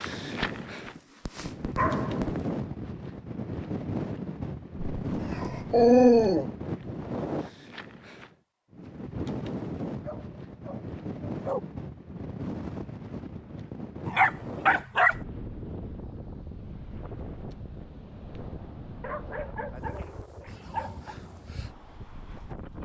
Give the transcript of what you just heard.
Vas-y.